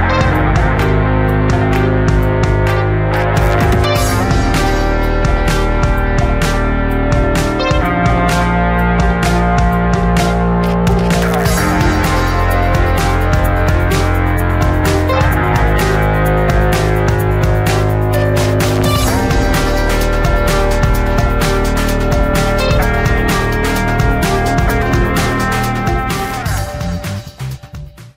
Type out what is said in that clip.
(no speech)